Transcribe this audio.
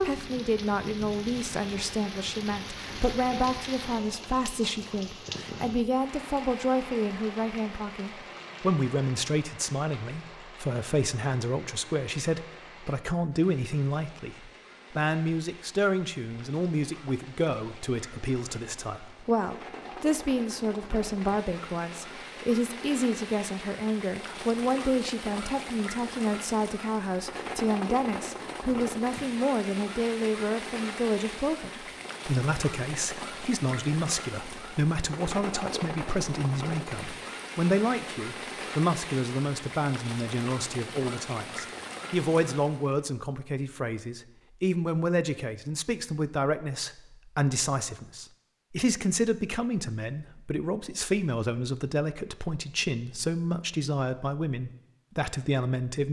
Ethne did not in the least understand what she meant, but ran back to the farm as fast as she could, and began to fumble joyfully in her right-hand pocket. When we remonstrated smilingly, for her face and hands are ultra-square, she said, "But I can't do anything lightly. Band music, stirring tunes, and all music with go to it appeals to this type." Well, this being the sort of person Barbank was, it is easy to guess at her anger when one day she found Tuppeny talking outside the cowhouse to young Dennis, who was nothing more than a day labourer from the village of Clover. In the latter case, he's largely muscular, no matter what other types may be present in his makeup. When they like you, the musculars are the most abandoned in their generosity of all the types. He avoids long words and complicated phrases, even when well educated, and speaks them with directness and decisiveness. It is considered becoming to men, but it robs its female owners of the delicate pointed chin so much desired by women, that of the Alimentive.